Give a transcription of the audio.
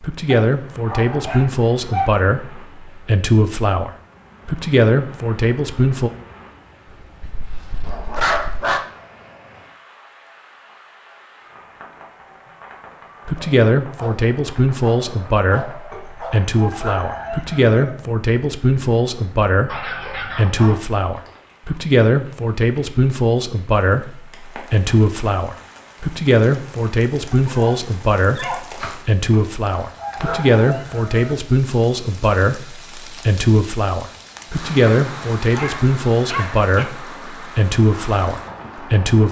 Cook together 4 tablespoonfuls of butter and 2 of flour. Cook together 4 tablespoonfuls. Cook together 4 tablespoonfuls of butter and 2 of flour. Cook together 4 tablespoonfuls of butter and 2 of flour. Cook together 4 tablespoonfuls of butter and 2 of flour. Cook together 4 tablespoonfuls of butter and 2 of flour. Cook together 4 tablespoonfuls of butter and 2 of flour. Cook together 4 tablespoonfuls of butter and 2 of flour and 2 of